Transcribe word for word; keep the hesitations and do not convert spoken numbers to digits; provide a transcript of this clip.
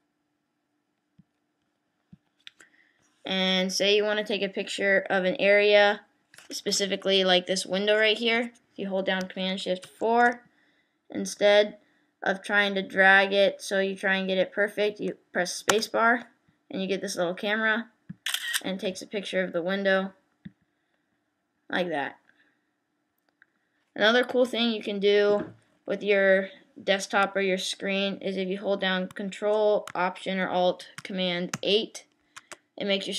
And say you want to take a picture of an area, specifically like this window right here. If you hold down Command Shift four, instead of trying to drag it so you try and get it perfect, you press spacebar and you get this little camera and it takes a picture of the window like that. Another cool thing you can do with your desktop or your screen is if you hold down Control, Option, or Alt, Command eight, it makes your